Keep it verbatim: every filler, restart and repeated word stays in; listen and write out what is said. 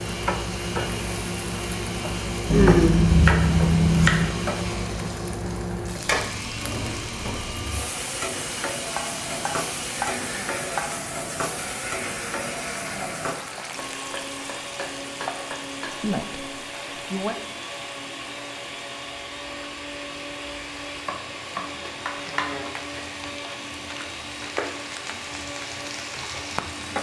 No. You what?